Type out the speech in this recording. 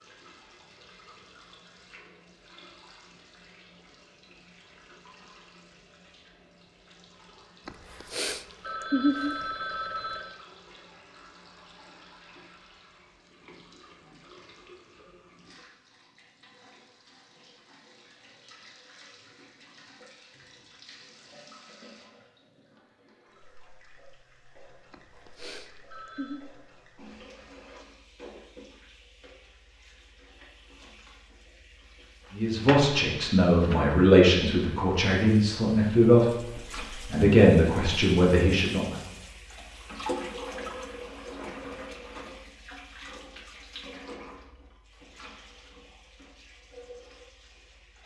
His Voscheks know of my relations with the Korchagins, thought Nefudov, and again the question whether he should not.